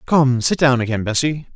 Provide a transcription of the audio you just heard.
Come, sit down again, Bessie.